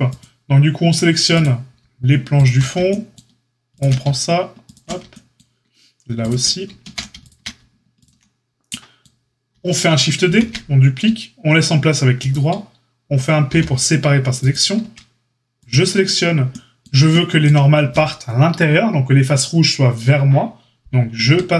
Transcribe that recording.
Donc du coup, on sélectionne les planches du fond. On prend ça. Hop. Là aussi. On fait un Shift D. On duplique. On laisse en place avec clic droit. On fait un P pour séparer par sélection. Je sélectionne. Je veux que les normales partent à l'intérieur. Donc que les faces rouges soient vers moi. Donc je passe